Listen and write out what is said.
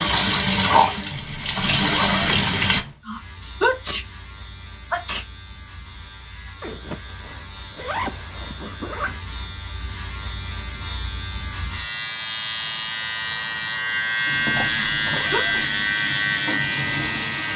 Achoo! Achoo!